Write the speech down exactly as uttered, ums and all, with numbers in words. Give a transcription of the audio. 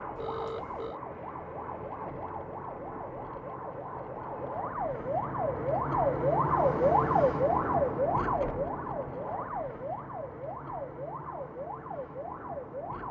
(no speech)